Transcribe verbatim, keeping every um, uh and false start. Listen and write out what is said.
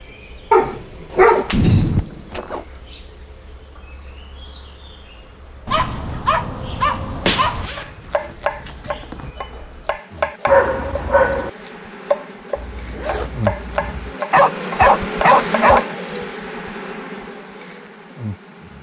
(no speech)